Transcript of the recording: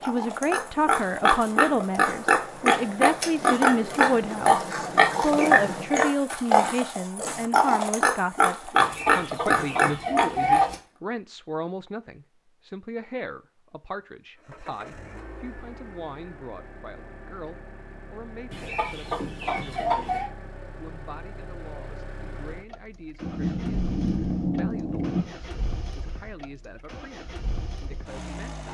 She was a great talker upon little matters, which exactly suited Mr. Woodhouse, full of trivial communications and harmless gossip. Consequently, in the feudal ages, rents were almost nothing. Simply a hare, a partridge, a pie, a few pints of wine brought by a little girl, or a maypole set up in the who embodied in the laws the grand ideas of Christianity, valued the land as highly as that of a priest, because